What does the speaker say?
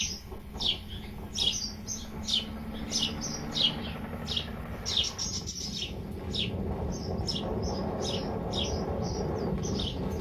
(no speech)